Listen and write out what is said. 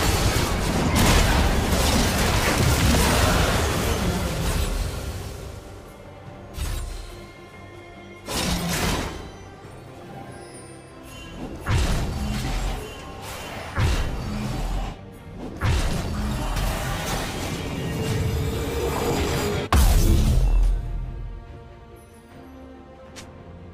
(no speech)